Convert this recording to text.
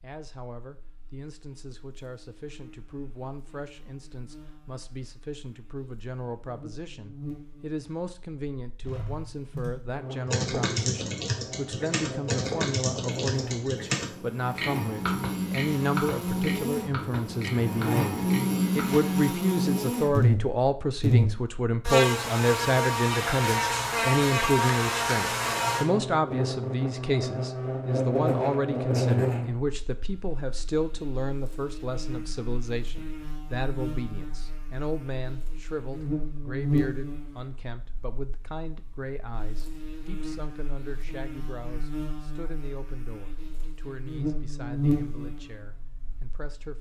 As, however, the instances which are sufficient to prove one fresh instance must be sufficient to prove a general proposition, it is most convenient to at once infer that general proposition, which then becomes a formula according to which, but not from which, any number of particular inferences may be made. It would refuse its authority to all proceedings which would impose on their savage independence any improving restraint. The most obvious of these cases is the one already considered, in which the people have still to learn the first lesson of civilization, that of obedience. An old man, shriveled, gray-bearded, unkempt, but with kind gray eyes, deep sunken under shaggy brows, stood in the open door, to her knees beside the invalid chair, and pressed her